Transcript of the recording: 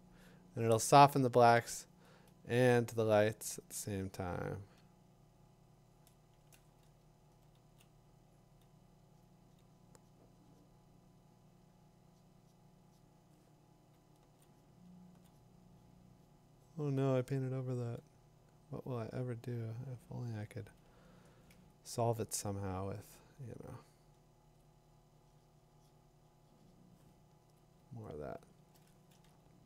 And it'll soften the blacks and the lights at the same time. Oh no, I painted over that. What will I ever do? If only I could solve it somehow with, you know, more of that.